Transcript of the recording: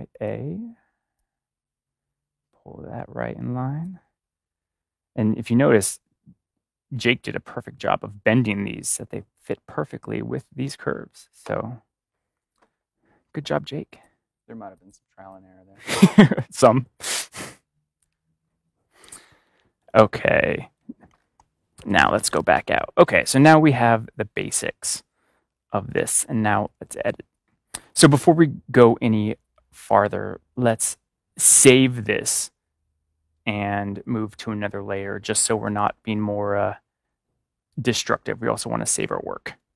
A, pull that right in line. And if you notice, Jake did a perfect job of bending these so that they fit perfectly with these curves. So good job, Jake. There might have been some trial and error there. Some. Okay. Now let's go back out. Okay, so now we have the basics of this, and now let's edit. So before we go any farther, let's save this and move to another layer just so we're not being more destructive. We also want to save our work.